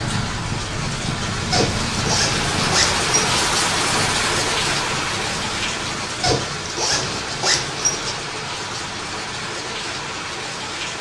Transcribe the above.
(no speech)